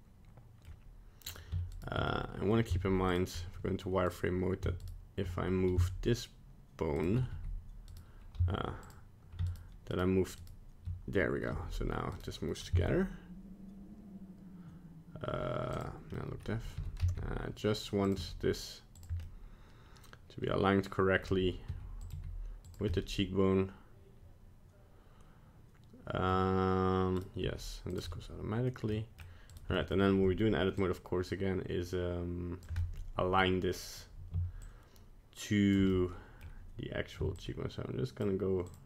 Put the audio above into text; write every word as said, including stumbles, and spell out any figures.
Uh, I want to keep in mind, if we're going to wireframe mode, that if I move this bone, uh, that I move, there we go. So now it just moves together. Uh, now look def. I just want this to be aligned correctly with the cheekbone. Um, yes, and this goes automatically. All right, and then what we do in edit mode, of course, again, is um, align this to the actual cheekbone. So I'm just gonna go